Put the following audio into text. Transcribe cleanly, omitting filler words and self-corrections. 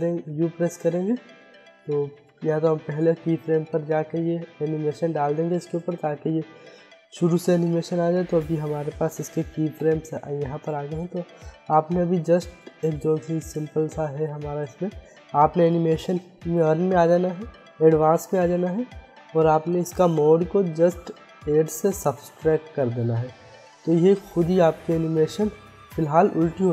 You press करेंगे तो या तो हम पहले की फ्रेम पर जाके ये एनिमेशन डाल देंगे इसके ऊपर ताकि ये शुरू से एनिमेशन आ जाए। तो अभी हमारे पास इसके की फ्रेम्स यहाँ पर आ गए हैं। तो आपने अभी जस्ट एक जो सी सिंपल सा है हमारा, इसमें आपने एनिमेशन में अर्न में आ जाना है, एडवांस में आ जाना है और आपने इसका मोड को जस्ट ऐड से सब्सट्रैक्ट कर देना है। तो ये खुद ही आपकी एनिमेशन फ़िलहाल उल्टी